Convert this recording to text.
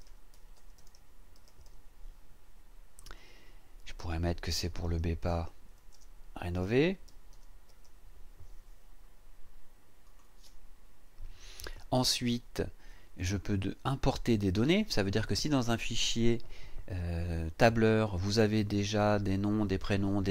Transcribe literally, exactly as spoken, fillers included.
Je pourrais mettre que c'est pour le B P A rénové. Ensuite, je peux de importer des données. Ça veut dire que si dans un fichier euh, tableur, vous avez déjà des noms, des prénoms, des